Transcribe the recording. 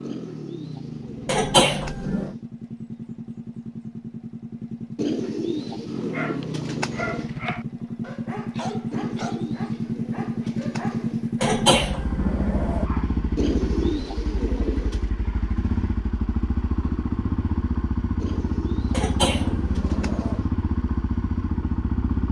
(no speech)